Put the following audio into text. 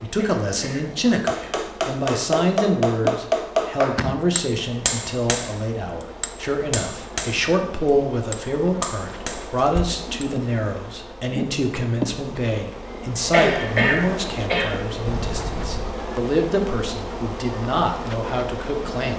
He took a lesson in Chinook, and by signs and words held conversation until a late hour. Sure enough, a short pull with a favorable current brought us to the Narrows and into Commencement Bay, in sight of numerous campfires in the distance. There lived a person who did not know how to cook clam.